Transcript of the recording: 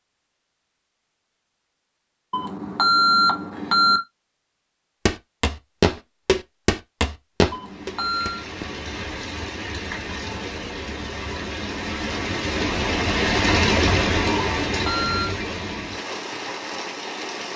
(no speech)